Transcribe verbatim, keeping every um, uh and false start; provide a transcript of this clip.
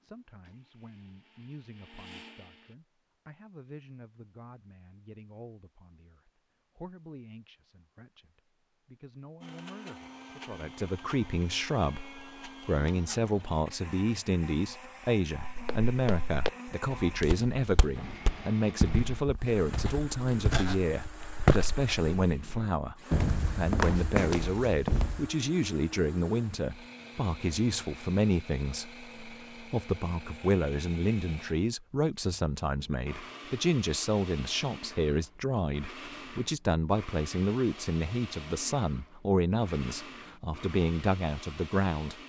Sometimes, when musing upon this doctrine, I have a vision of the God-man getting old upon the earth, horribly anxious and wretched, because no one will murder him. The product of a creeping shrub, growing in several parts of the East Indies, Asia, and America. The coffee tree is an evergreen, and makes a beautiful appearance at all times of the year, but especially when in flower, and when the berries are red, which is usually during the winter. Bark is useful for many things. Of the bark of willows and linden trees, ropes are sometimes made. The ginger sold in the shops here is dried, which is done by placing the roots in the heat of the sun or in ovens, after being dug out of the ground.